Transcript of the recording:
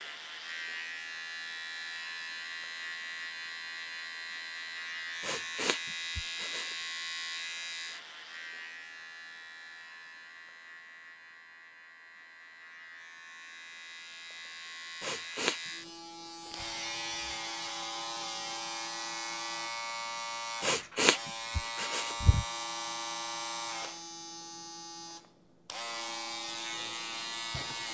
(no speech)